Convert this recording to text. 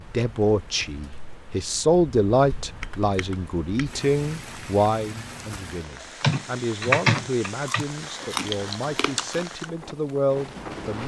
debauchee. His sole delight lies in good eating, wine, and women, and he is one who imagines that the Almighty sent him into the world for